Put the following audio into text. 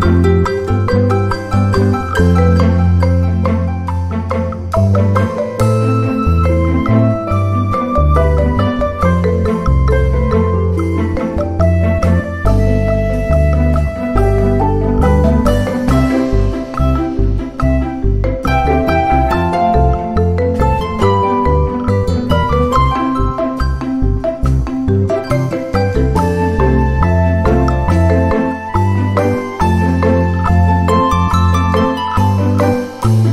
(no speech)